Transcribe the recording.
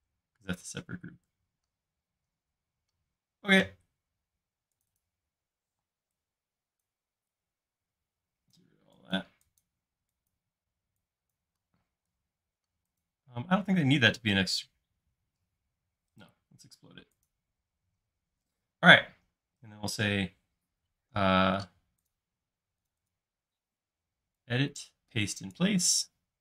because that's a separate group. Okay. Get rid of all that. I don't think they need that to be an extra. No, let's explode it. All right, and then we'll say edit, paste in place.